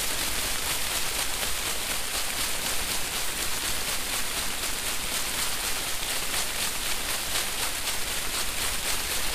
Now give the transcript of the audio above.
(no speech)